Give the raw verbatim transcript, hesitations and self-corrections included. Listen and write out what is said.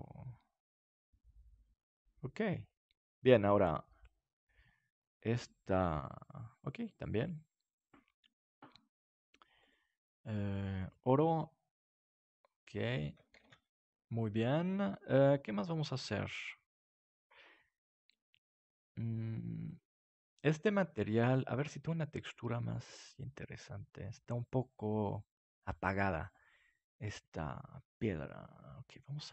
Ok. Bien, ahora esta. Ok, también. Eh, oro. Ok. Muy bien. Eh, ¿Qué más vamos a hacer? Mm, este material, a ver si tiene una textura más interesante. Está un poco apagada esta piedra. Ok, vamos a